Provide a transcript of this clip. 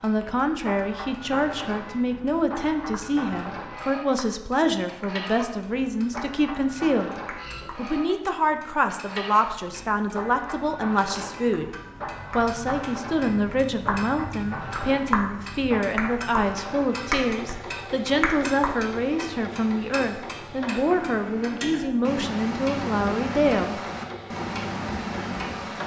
On the contrary, he charged her to make no attempt to see him, for it was his pleasure, for the best of reasons, to keep concealed. But beneath the hard crust of the lobsters found a delectable and luscious food. While Psyche stood on the ridge of the mountain, panting with fear and with eyes full of tears, the gentle Zephyr raised her from the earth, and bore her with an easy motion into a flowery dale.